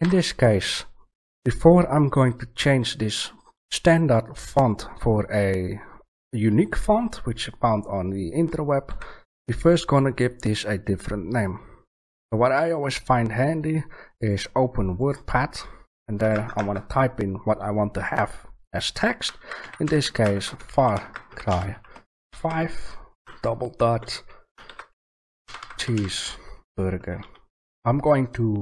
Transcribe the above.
In this case, before I'm going to change this standard font for a unique font, which is found on the interweb, we're first gonna give this a different name. So what I always find handy is open WordPad, and there I want to type in what I want to have as text. In this case, Far Cry 5 /cheeseburger. I'm going to